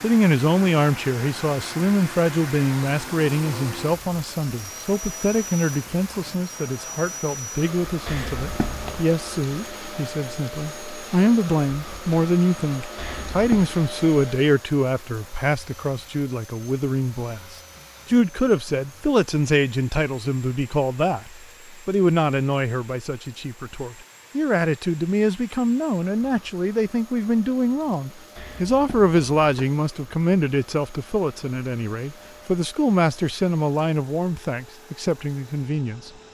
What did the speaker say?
Sitting in his only armchair, he saw a slim and fragile being masquerading as himself on a Sunday, so pathetic in her defenselessness that his heart felt big with the sense of it. "Yes, Sue," he said simply. "I am to blame, more than you think." Tidings from Sue a day or two after passed across Jude like a withering blast. Jude could have said, "Phillotson's age entitles him to be called that," but he would not annoy her by such a cheap retort. "Your attitude to me has become known, and naturally they think we've been doing wrong." His offer of his lodging must have commended itself to Phillotson at any rate, for the schoolmaster sent him a line of warm thanks, accepting the convenience.